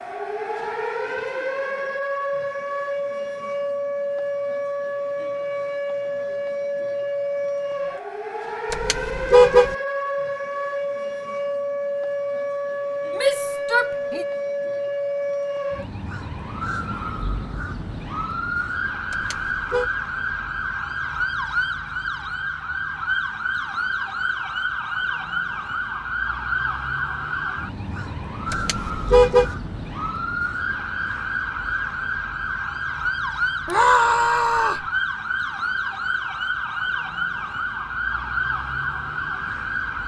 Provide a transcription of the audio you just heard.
(no speech)